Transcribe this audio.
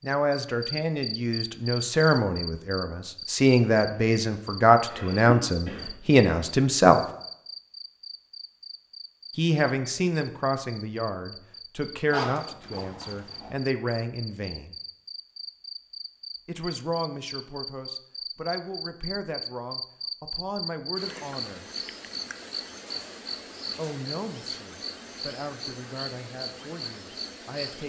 Now as D'Artagnan used no ceremony with Aramis, seeing that Bazin forgot to announce him, he announced himself. He, having seen them crossing the yard, took care not to answer, and they rang in vain. "It was wrong, Monsieur Porthos, but I will repair that wrong upon my word of honor." "Oh no, monsieur, but out of the regard I have for you, I have taken